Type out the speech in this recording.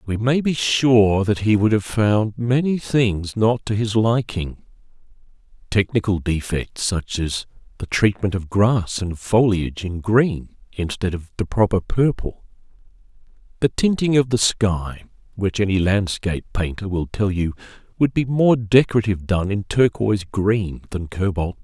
we may be sure that he would have found many things not to his liking. Technical defects such as the treatment of grass and foliage in green instead of the proper purple, the tinting of the sky, which any landscape painter will tell you would be more decorative done in turquoise green than cobalt